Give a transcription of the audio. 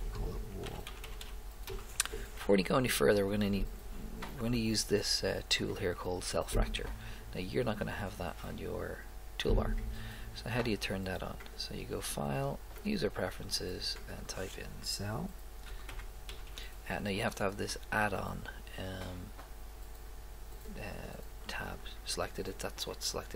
Before we go any further, we're going to use this tool here called Cell Fracture. Now you're not going to have that on your toolbar. So how do you turn that on? So you go File, User Preferences, and type in Cell. Now you have to have this add-on tab selected. That's what's selected